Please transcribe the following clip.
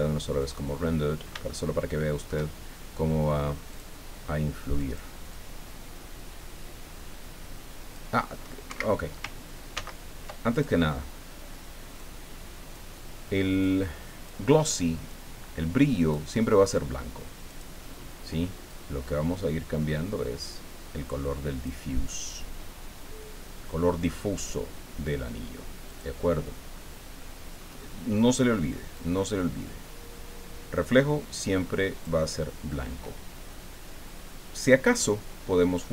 no solo es como rendered, solo para que vea usted cómo va a influir. Ok. Antes que nada, el glossy, el brillo, siempre va a ser blanco, ¿sí? Lo que vamos a ir cambiando es el color del diffuse, color difuso del anillo, ¿de acuerdo? No se le olvide, no se le olvide. Reflejo siempre va a ser blanco. Si acaso podemos